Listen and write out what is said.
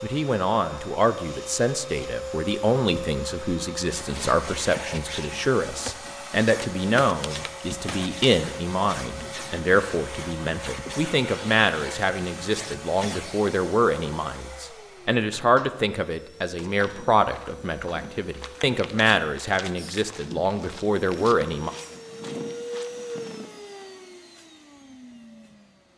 But he went on to argue that sense data were the only things of whose existence our perceptions could assure us, and that to be known is to be in a mind, and therefore to be mental. We think of matter as having existed long before there were any minds, and it is hard to think of it as a mere product of mental activity. Think of matter as having existed long before there were any minds.